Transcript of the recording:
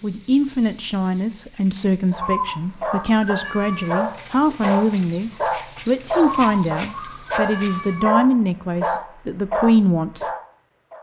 With infinite shyness and circumspection, the Countess gradually, half unwillingly, lets him find out that it is the diamond necklace that the Queen wants.